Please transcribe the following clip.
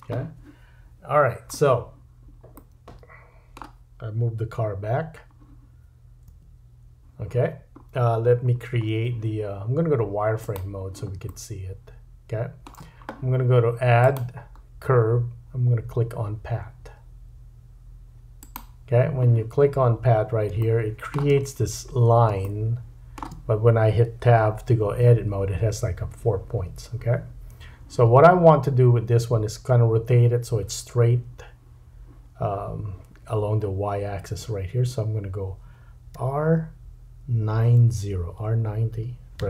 Okay. All right, so I moved the car back. Okay. Let me create the, I'm going to go to wireframe mode so we can see it. Okay. I'm going to go to add curve. I'm going to click on path. Okay. When you click on path right here, it creates this line, but when I hit tab to go edit mode, it has like a 4 points. Okay. So what I want to do with this one is kind of rotate it so it's straight along the y-axis right here. So I'm going to go R90, press